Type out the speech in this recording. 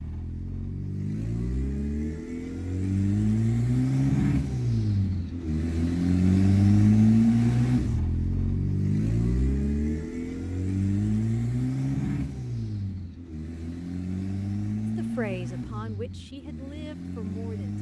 Phrase upon which she had lived for more than